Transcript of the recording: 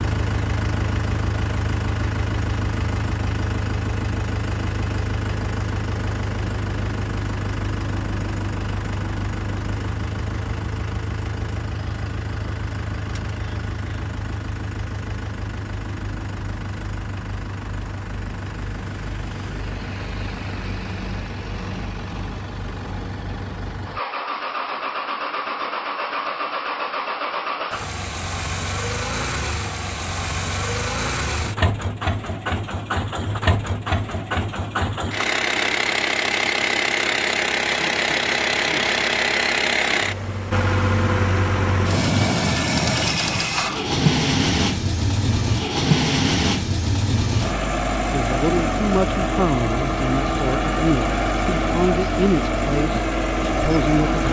Much in common with the sort of wheel. You find it in its place, posing with the